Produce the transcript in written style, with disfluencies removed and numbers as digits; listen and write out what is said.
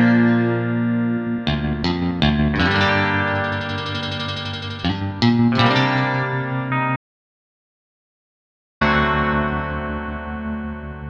(no speech)